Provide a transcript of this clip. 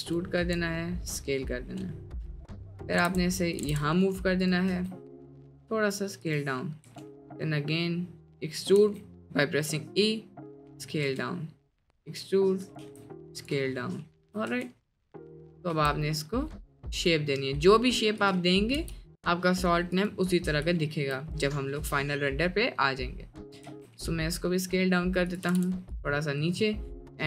Extrude कर देना है, स्केल कर देना है। फिर आपने इसे यहाँ मूव कर देना है, थोड़ा सा scale down, then again extrude by pressing E, scale down, extrude, scale down. Alright, तो अब आपने इसको शेप देनी है। जो भी शेप आप देंगे आपका सॉल्ट नेम उसी तरह का दिखेगा जब हम लोग फाइनल रेंडर पे आ जाएंगे। सो मैं इसको भी स्केल डाउन कर देता हूँ थोड़ा सा नीचे।